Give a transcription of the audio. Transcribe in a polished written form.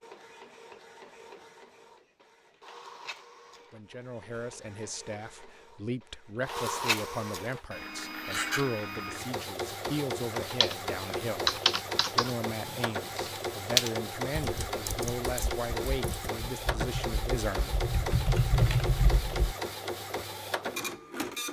When General Harris and his staff leaped recklessly upon the ramparts and hurled the besiegers heels over head down the hill, General Matt Ames, a veteran commander, was no less wide awake in the disposition of his army.